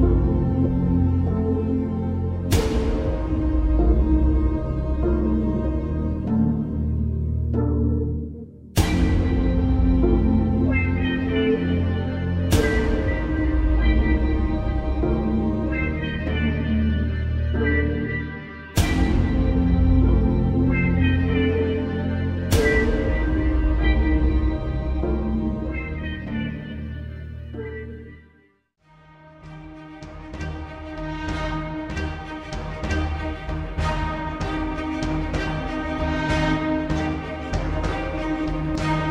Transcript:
(no speech)